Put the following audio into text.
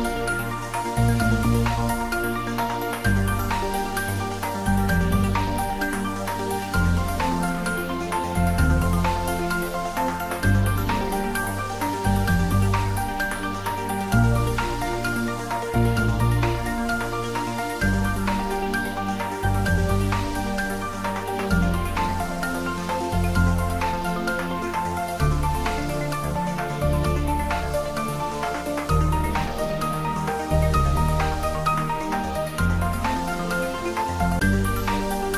(no speech)